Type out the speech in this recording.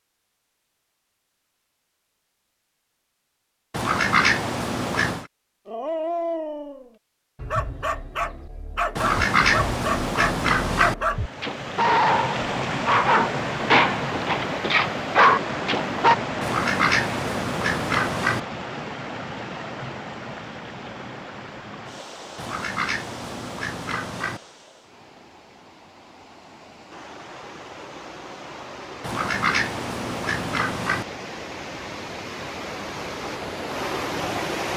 (no speech)